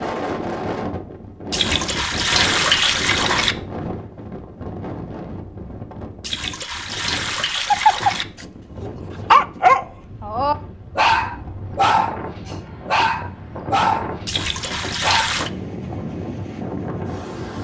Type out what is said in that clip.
(no speech)